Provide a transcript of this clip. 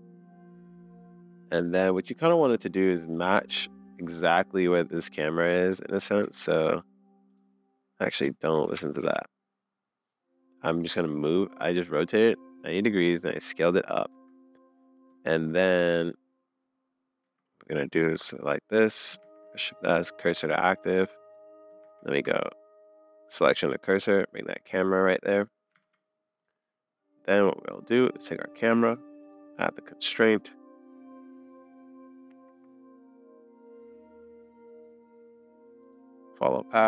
And then what you kind of want it to do is match exactly where this camera is in a sense. So actually don't listen to that. I'm just going to move. I just rotate it 90 degrees and I scaled it up. And then what we're going to do is like this. That's cursor to active. Let me go selection of cursor, bring that camera right there. Then what we'll do is take our camera, add the constraint. Follow path.